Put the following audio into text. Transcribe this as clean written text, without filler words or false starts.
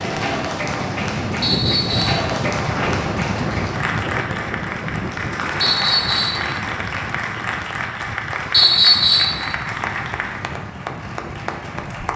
(no speech)